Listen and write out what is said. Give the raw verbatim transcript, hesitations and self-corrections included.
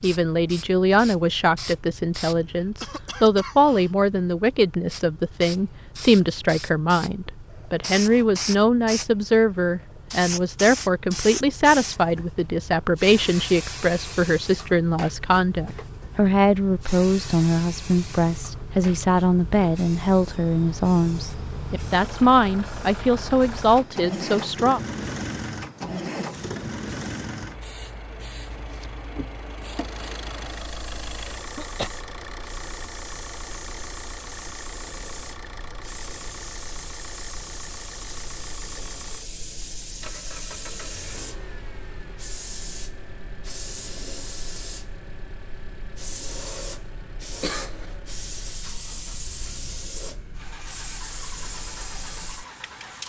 Even Lady Juliana was shocked at this intelligence, though the folly more than the wickedness of the thing seemed to strike her mind. But Henry was no nice observer, and was therefore completely satisfied with the disapprobation she expressed for her sister-in-law's conduct. Her head reposed on her husband's breast as he sat on the bed and held her in his arms. "If that's mine, I feel so exalted, so strong."